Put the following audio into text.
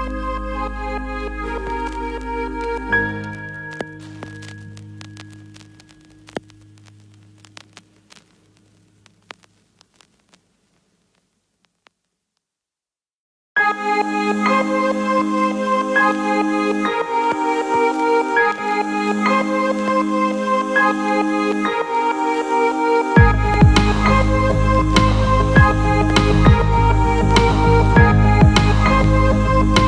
(no speech)